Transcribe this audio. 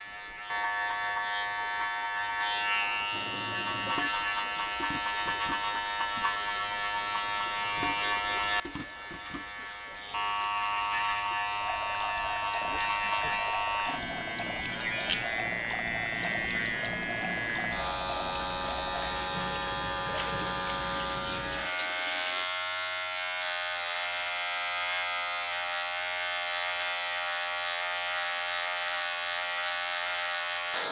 (no speech)